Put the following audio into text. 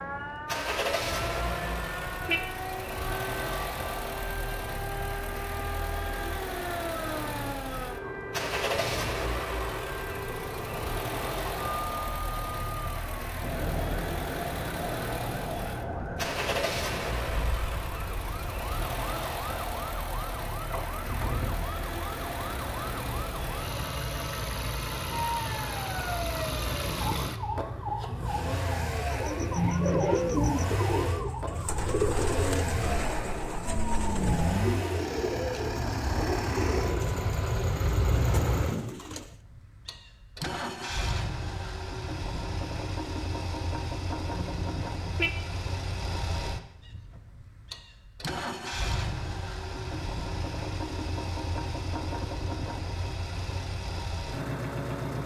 (no speech)